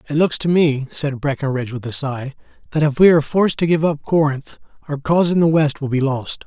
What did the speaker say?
"It looks to me," said Breckinridge with a sigh, "that if we are forced to give up Corinth, our cause in the West will be lost."